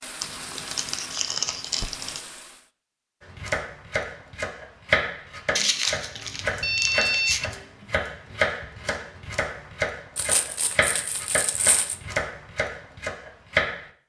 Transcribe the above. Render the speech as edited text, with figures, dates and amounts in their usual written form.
(no speech)